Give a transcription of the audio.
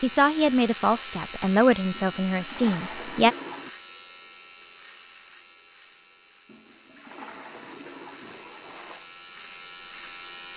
He saw he had made a false step and lowered himself in her esteem, yet